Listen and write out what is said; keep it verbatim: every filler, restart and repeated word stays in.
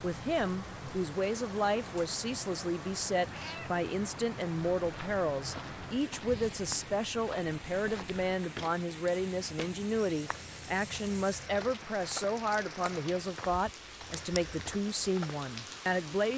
With him, whose ways of life were ceaselessly beset by instant and mortal perils, each with its especial and imperative demand upon his readiness and ingenuity, action must ever press so hard upon the heels of thought as to make the two seem one. At Blaze